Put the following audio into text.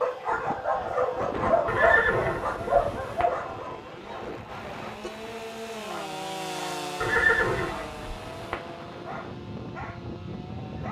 (no speech)